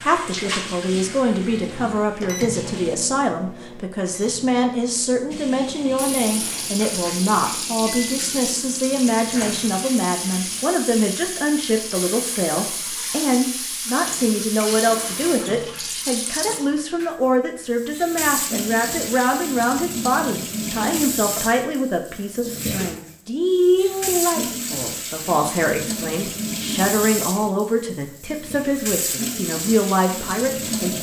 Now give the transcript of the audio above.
Half the difficulty is going to be to cover up your visit to the asylum, because this man is certain to mention your name, and it will not all be dismissed as the imagination of a madman. One of them had just unshipped the little sail, and, not seeming to know what else to do with it, had cut it loose from the oar that served as a mast and wrapped it round and round his body, tying himself tightly with a piece of string. "Delightful," the false Harry exclaimed, shuddering all over to the tips of his whiskers. Seen a real live pirate, and